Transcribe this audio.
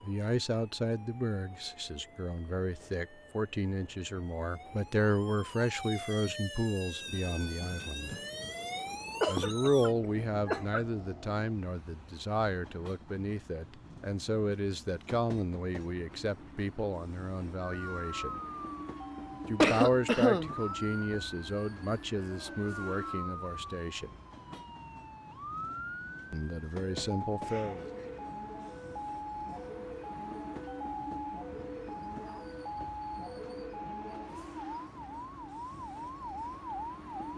The ice outside the bergs has grown very thick, 14 inches or more, but there were freshly frozen pools beyond the island. As a rule, we have neither the time nor the desire to look beneath it, and so it is that commonly we accept people on their own valuation. To Power's practical genius is owed much of the smooth working of our station. And that a very simple thing.